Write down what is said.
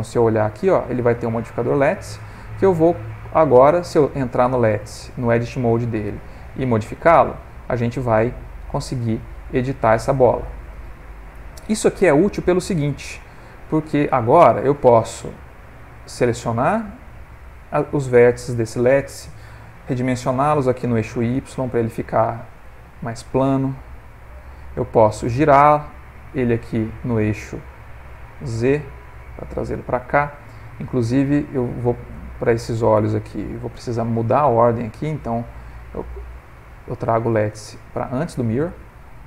Se eu olhar aqui, ó, ele vai ter um modificador Let's, que eu vou agora, se eu entrar no Let's, no Edit Mode dele, e modificá-lo, a gente vai conseguir editar essa bola. Isso aqui é útil pelo seguinte, porque agora eu posso selecionar os vértices desse Let's, redimensioná-los aqui no eixo Y para ele ficar mais plano. Eu posso girar ele aqui no eixo Z para trazê-lo para cá. Inclusive eu vou para esses olhos aqui, vou precisar mudar a ordem aqui, então eu trago o Let's para antes do Mirror.